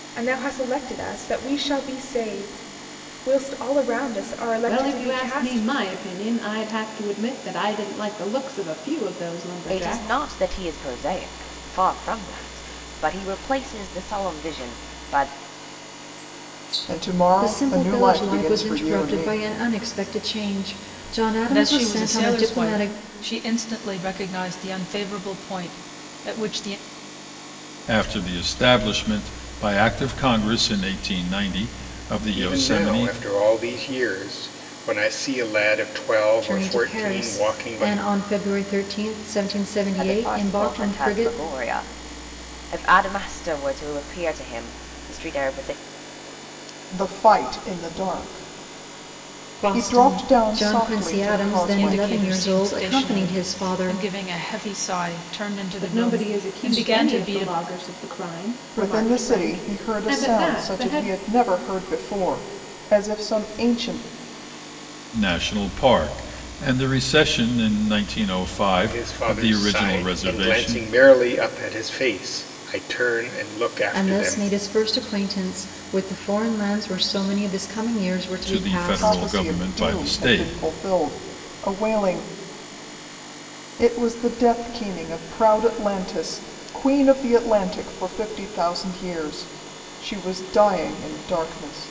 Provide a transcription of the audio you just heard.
And thou hast elected us, that we shall be saved, whilst all around us are elected to be cast. Well, if you ask me my opinion, I'd have to admit that I didn't like the looks of a few of those lumberjacks. It is not that he is prosaic, far from that, but he replaces the solemn vision by... And tomorrow, a new life was interrupted by an unexpected change. John Adams was sent on a diplomatic... She instantly recognized the unfavorable point at which the... After the establishment by Act of Congress in 1890 of the Yosemite... Even now, after all these years, when I see a lad of 12 or 14 walking... And on February 13th, 1778, embarked on frigate... If Adamastor were to appear to him, the street Arab would say... The fight in the dark. Boston. He dropped down John Quincy Adams, then 11 years old, accompanied his father. And giving a heavy sigh, turned into the room and began to be the loggers of the crime. Within the city, he heard a sound such as he had never heard before, as if some ancient national park, and the recession in 1905 of the original reservation. Glancing merrily up at his face, I turn and look after them. And thus made his first acquaintance with the foreign lands where so many of his coming years were to be passed. To the federal government by the state. Fulfilled, a wailing. It was the death-keening of proud Atlantis, queen of the Atlantic for 50,000 years. She was dying in darkness.